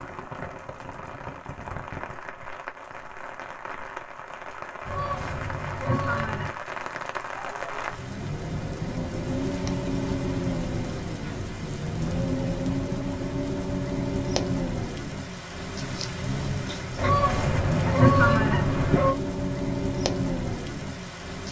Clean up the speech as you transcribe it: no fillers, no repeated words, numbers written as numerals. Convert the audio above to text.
(no speech)